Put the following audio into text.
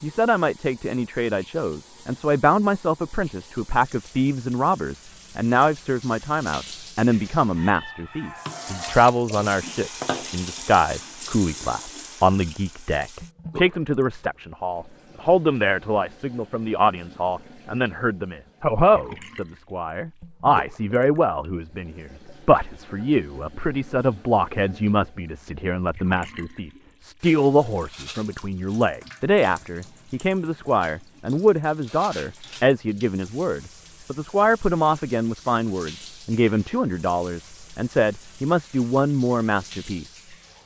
He said I might take to any trade I chose, and so I bound myself apprentice to a pack of thieves and robbers, and now I've served my time out, and am become a master thief. He travels on our ship, in disguise, coolie class, on the geek deck. Take them to the reception hall. Hold them there till I signal from the audience hall, and then herd them in. Ho ho, said the squire. I see very well who has been here. But as for you, a pretty set of blockheads you must be to sit here and let the master thief steal the horses from between your legs. The day after, he came to the squire, and would have his daughter, as he had given his word. But the squire put him off again with fine words, and gave him $200, and said he must do one more masterpiece.